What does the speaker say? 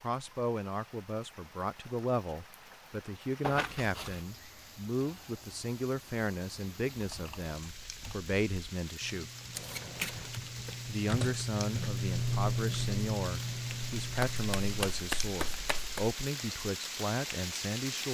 crossbow and arquebus were brought to the level, but the Huguenot captain, moved with the singular fairness and bigness of them, forbade his men to shoot. The younger son of the impoverished seigneur, whose patrimony was his sword, opening betwixt flat and sandy shore,